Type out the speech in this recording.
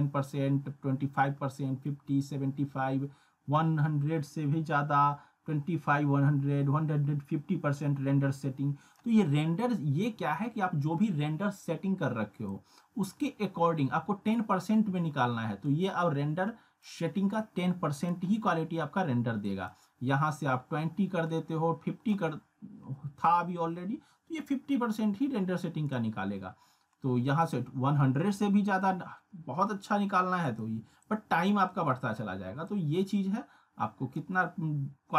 10%, 25%, 50, 75, 100 से भी ज़्यादा, 25, 100, 150% रेंडर सेटिंग। तो ये रेंडर ये क्या है कि आप जो भी रेंडर सेटिंग कर रखे हो उसके अकॉर्डिंग आपको 10% में निकालना है। तो ये अब रेंडर सेटिंग का 10% ही क्वालिटी आपका रेंडर देगा। यहाँ से आप 20 कर देते हो, 50 कर था अभी ऑलरेडी, तो ये 50% ही रेंडर सेटिंग का निकालेगा। तो यहाँ से 100 से भी ज़्यादा बहुत अच्छा निकालना है तो ये, बट टाइम आपका बढ़ता चला जाएगा। तो ये चीज़ है, आपको कितना